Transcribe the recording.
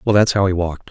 Well, that's how he walked.